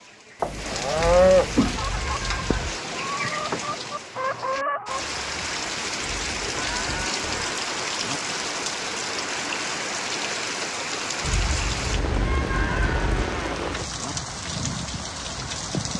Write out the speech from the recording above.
(no speech)